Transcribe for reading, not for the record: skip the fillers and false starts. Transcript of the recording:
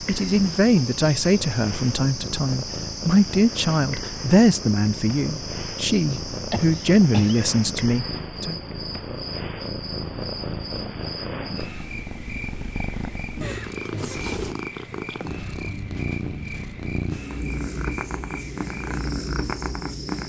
It is in vain that I say to her from time to time, "My dear child, there's the man for you." She, who generally listens to me,